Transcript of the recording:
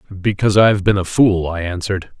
"Because I've been a fool," I answered.